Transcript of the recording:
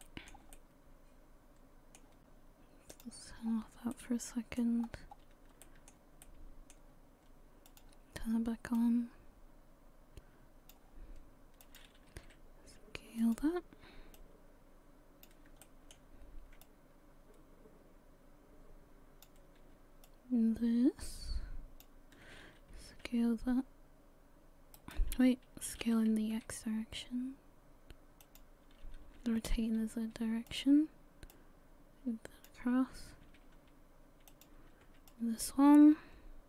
Just turn off that for a second. Turn it back on. Scale that. And this. Scale that. Wait, scale in the X direction. Rotate in the Z direction. Move that across. This one.